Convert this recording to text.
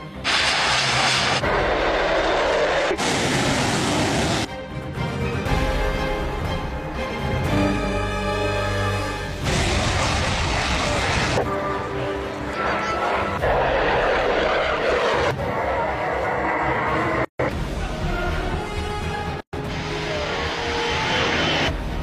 (no speech)